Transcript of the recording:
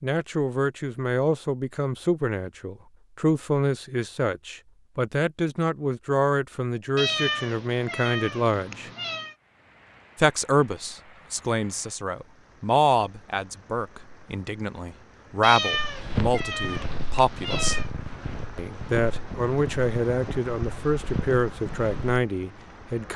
Natural virtues may also become supernatural. Truthfulness is such, but that does not withdraw it from the jurisdiction of mankind at large. Fex urbis, exclaims Cicero. Mob, adds Burke, indignantly. Rabble, multitude, populace. That, on which I had acted on the first appearance of Tract 90, had